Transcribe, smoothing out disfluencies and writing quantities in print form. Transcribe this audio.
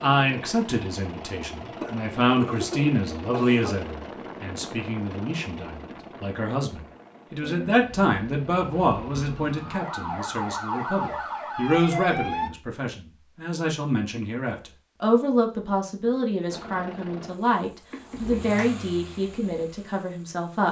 I accepted his invitation, and I found Christine as lovely as ever, and speaking the Venetian dialect, like her husband. It was at that time that Bavois was appointed captain in the service of the Republic. He rose rapidly in his profession, as I shall mention hereafter. Overlooked the possibility of his crime coming to light through the very deed he had committed to cover himself up.